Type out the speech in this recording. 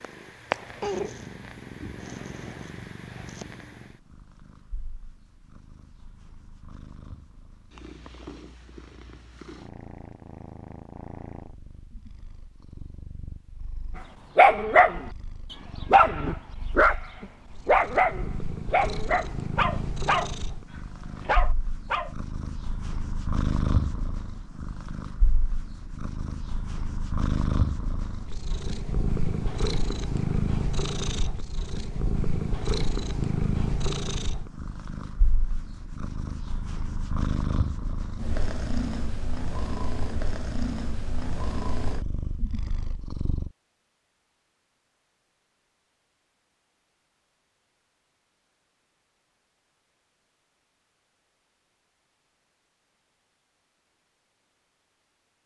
(no speech)